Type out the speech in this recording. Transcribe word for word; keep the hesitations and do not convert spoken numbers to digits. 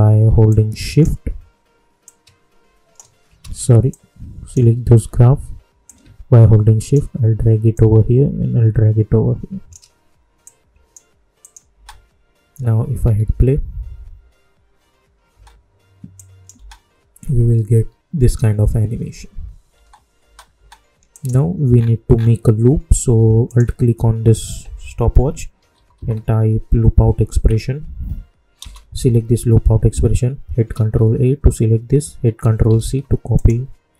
by holding shift. Sorry, select those graph by holding shift. I'll drag it over here and I'll drag it over here. Now if I hit play, we will get this kind of animation. Now we need to make a loop, so I'll click on this stopwatch and type loop out expression. Select this loop out expression, hit control A to select this, hit control C to copy